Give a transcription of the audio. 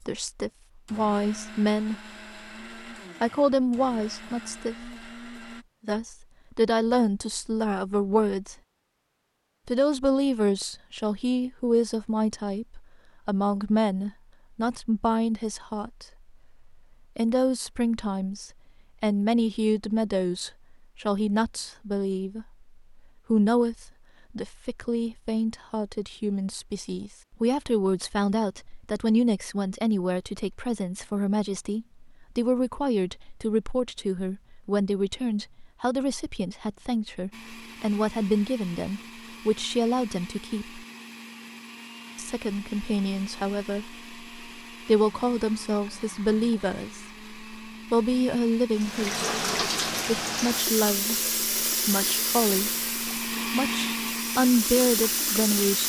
They're stiff, wise men. I call them wise, not stiff. Thus did I learn to slur over words. To those believers shall he who is of my type, among men, not bind his heart. In those springtimes and many-hued meadows shall he not believe, who knoweth the fickly faint-hearted human species. We afterwards found out that when eunuchs went anywhere to take presents for Her Majesty, they were required to report to her, when they returned, how the recipient had thanked her, and what had been given them, which she allowed them to keep. Second companions, however, they will call themselves his believers, will be a living host, with much love, much folly, much unbearded veneration.